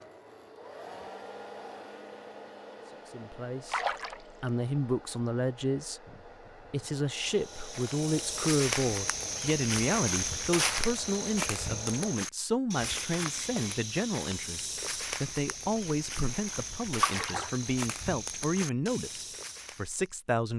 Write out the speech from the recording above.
It's in place, and the hymn books on the ledges. It is a ship with all its crew aboard. Yet in reality, those personal interests of the moment so much transcend the general interests that they always prevent the public interest from being felt or even noticed. For 6,000